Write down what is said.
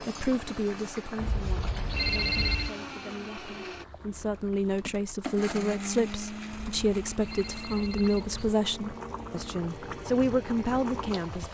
It proved to be a disappointing one. There was no trace of any weapon, and certainly no trace of the little red slips which he had expected to find in Wilbur's possession. So we were compelled to camp as